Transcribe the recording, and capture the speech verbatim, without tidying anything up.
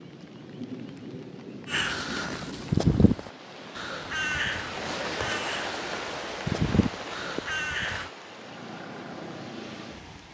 (no speech)